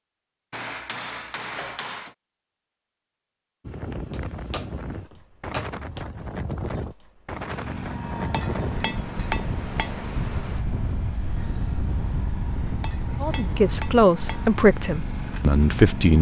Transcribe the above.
All the kids close and pricked him. And 15